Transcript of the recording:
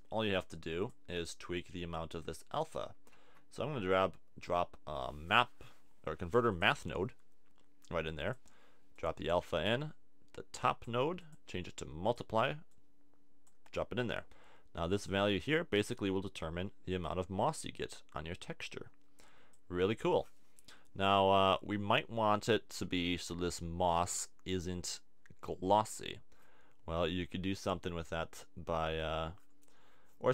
all you have to do is tweak the amount of this alpha. So I'm going to drop map or converter math node right in there. Drop the alpha in. The top node, change it to multiply. Drop it in there. Now this value here basically will determine the amount of moss you get on your texture. Really cool. Now we might want it to be so this moss isn't glossy. Well, you could do something with that by